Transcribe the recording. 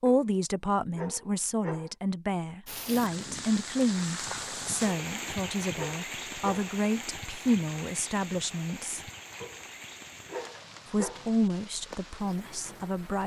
All these departments were solid and bare, light and clean. So, thought Isabel, are the great penal establishments. Was almost the promise of a bright